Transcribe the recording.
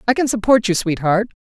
I can support you, sweetheart.